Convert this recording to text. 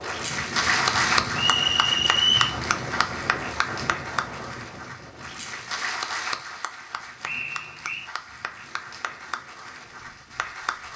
(no speech)